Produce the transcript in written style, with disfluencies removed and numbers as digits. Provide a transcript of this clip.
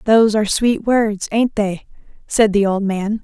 "Those are sweet words, ain't they?" said the old man.